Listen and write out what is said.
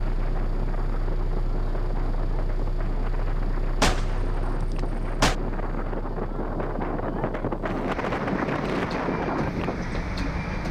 (no speech)